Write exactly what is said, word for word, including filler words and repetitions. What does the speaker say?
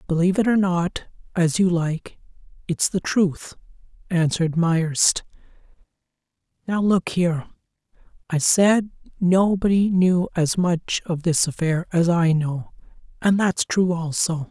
Believe it or not, as you like. It's the truth, answered Meyerst. Now look here. I said nobody knew as much of this affair as I know, and that's true also.